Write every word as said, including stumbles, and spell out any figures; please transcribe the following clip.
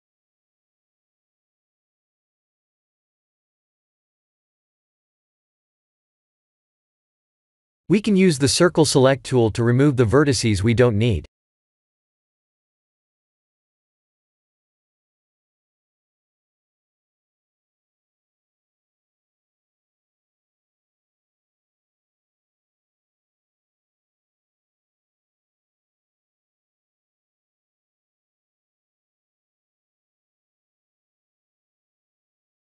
We can use the Circle Select tool to remove the vertices we don't need.